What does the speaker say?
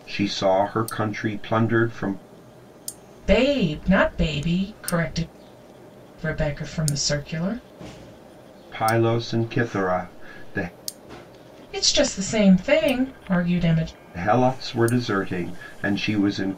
She saw her country plundered from... Babe, not baby, corrected Rebecca from the circular. Pylos and Kythera. It's just the same thing, argued Imogen. The Helots were deserting, and she was in